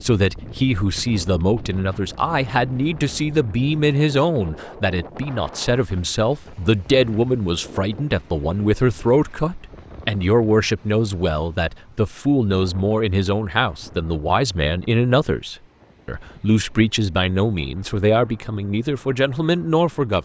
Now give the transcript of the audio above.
so that he who sees the mote in another's eye had need to see the beam in his own, that it be not said of himself, the dead woman was frightened at the one with her throat cut? And your worship knows well that the fool knows more in his own house than the wise man in another's. Loose breeches by no means, for they are becoming neither for gentlemen nor for governors.